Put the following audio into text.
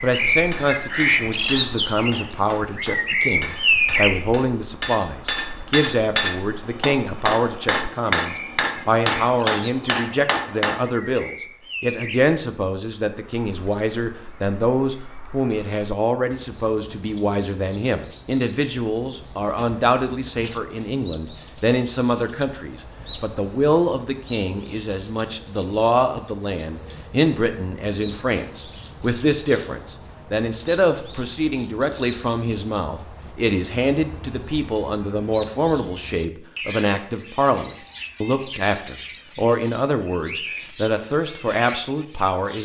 but has the same constitution which gives the Commons the power to check the king by withholding the supplies, gives afterwards the king a power to check the Commons by empowering him to reject their other bills. It again supposes that the king is wiser than those whom it has already supposed to be wiser than him. Individuals are undoubtedly safer in England than in some other countries, but the will of the king is as much the law of the land in Britain as in France, with this difference, that instead of proceeding directly from his mouth, it is handed to the people under the more formidable shape of an act of Parliament, looked after, or in other words, that a thirst for absolute power is